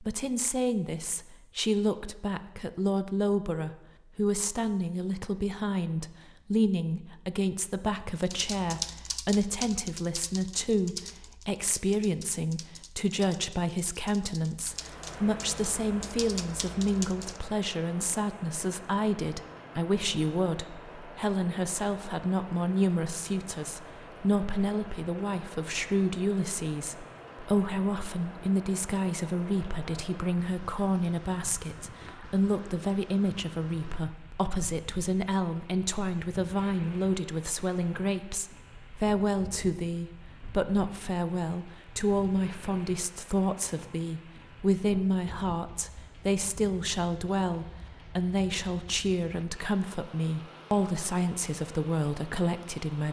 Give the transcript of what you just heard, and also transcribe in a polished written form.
But in saying this, she looked back at Lord Loughborough, who was standing a little behind, leaning against the back of a chair, an attentive listener too, experiencing, to judge by his countenance, much the same feelings of mingled pleasure and sadness as I did. I wish you would. Helen herself had not more numerous suitors, nor Penelope the wife of shrewd Ulysses. Oh, how often, in the disguise of a reaper, did he bring her corn in a basket, and look the very image of a reaper. Opposite was an elm entwined with a vine loaded with swelling grapes. Farewell to thee, but not farewell to all my fondest thoughts of thee. Within my heart they still shall dwell, and they shall cheer and comfort me. All the sciences of the world are collected in my